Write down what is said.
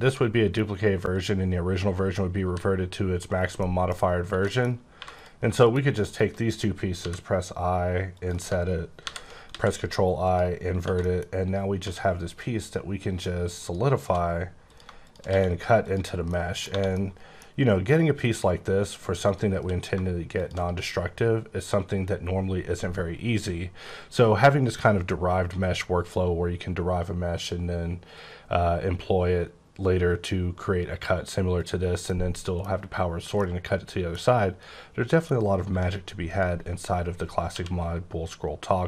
This would be a duplicated version, and the original version would be reverted to its maximum modified version. And so we could just take these two pieces, press I and set it, press Control I, invert it, and now we just have this piece that we can just solidify and cut into the mesh. And you know, getting a piece like this for something that we intend to get non-destructive is something that normally isn't very easy. So having this kind of derived mesh workflow where you can derive a mesh and then employ it later to create a cut similar to this and then still have the power of sorting to cut it to the other side, there's definitely a lot of magic to be had inside of the classic mod Boole Scroll Toggle.